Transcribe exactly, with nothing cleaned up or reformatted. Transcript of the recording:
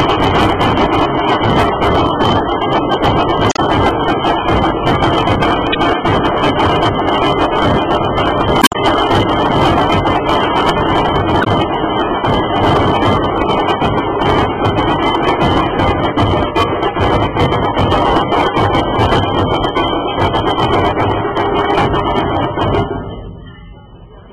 (no speech)